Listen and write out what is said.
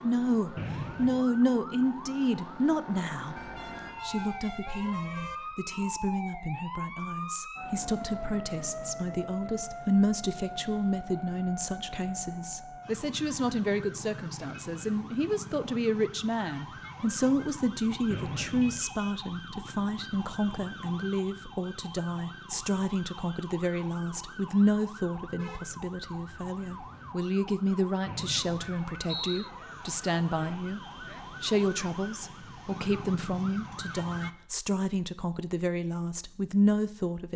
No, indeed, not now. She looked up appealingly, the tears brimming up in her bright eyes. He stopped her protests by the oldest and most effectual method known in such cases. They said she was not in very good circumstances, and he was thought to be a rich man. And so it was the duty of a true Spartan to fight and conquer and live or to die, striving to conquer to the very last, with no thought of any possibility of failure. Will you give me the right to shelter and protect you, to stand by you, share your troubles, or keep them from you? To die, striving to conquer to the very last, with no thought of